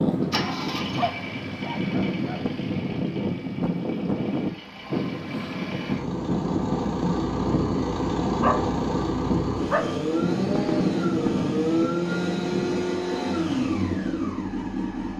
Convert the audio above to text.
(no speech)